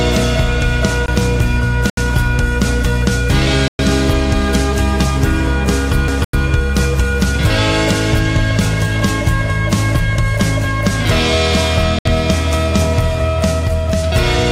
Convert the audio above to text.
(no speech)